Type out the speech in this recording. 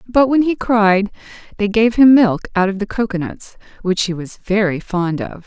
But when he cried, they gave him milk out of the coconuts, which he was very fond of.